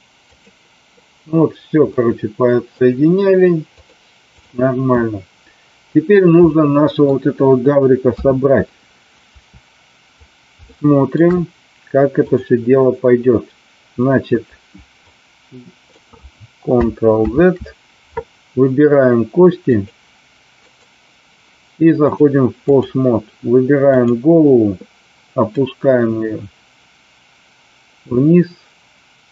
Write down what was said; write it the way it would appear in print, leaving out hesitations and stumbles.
Вот все, короче, подсоединяли. Нормально. Теперь нужно нашего вот этого гаврика собрать. Смотрим, как это все дело пойдет. Значит, Ctrl-Z. Выбираем кости. И заходим в Pose Mode. Выбираем голову. Опускаем ее вниз.